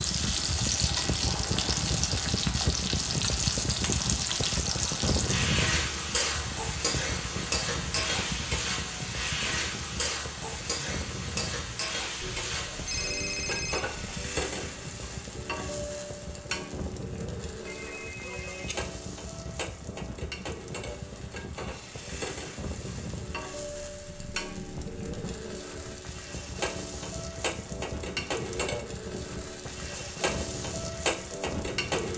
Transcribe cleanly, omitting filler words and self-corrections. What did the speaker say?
(no speech)